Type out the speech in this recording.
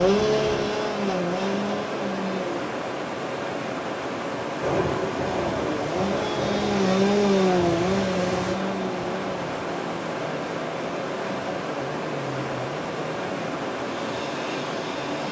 (no speech)